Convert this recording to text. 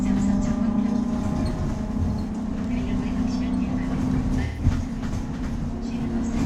(no speech)